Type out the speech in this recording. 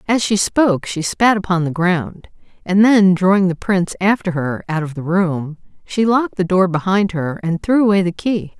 As she spoke, she spat upon the ground, and then, drawing the prince after her out of the room, she locked the door behind her and threw away the key.